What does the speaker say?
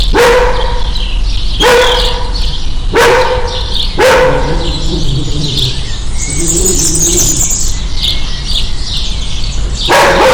(no speech)